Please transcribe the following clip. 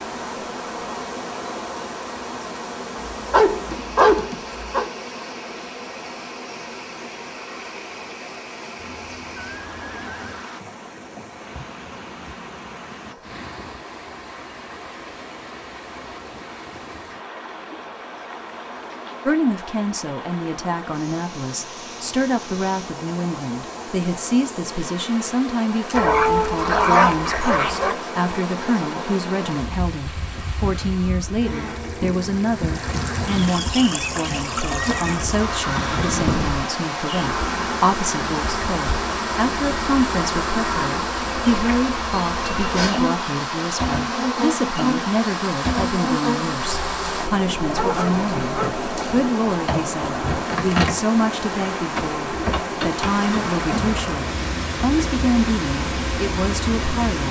Burning of Canso and the attack on Annapolis stirred up the wrath of New England. They had seized this position some time before and called it Villiam's Post, after the colonel whose regiment held it. 14 years later, there was another and more famous bloodhound fort on the south shore of the St. Lawrence near Quebec, opposite Wilkes Cove. After a conference with Pepperrell, he hurried off to begin a blockade of Louisbourg. Discipline, never good, had been growing worse. Punishments were unnerving. "Good Lord," he said, "we have so much to thank thee for. The time will be too short." Guns began beating. It was to a parley